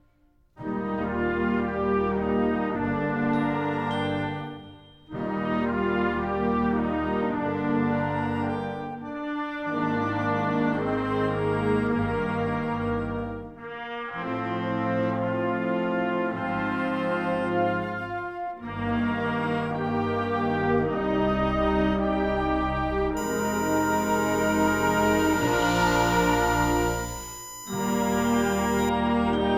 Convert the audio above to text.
(no speech)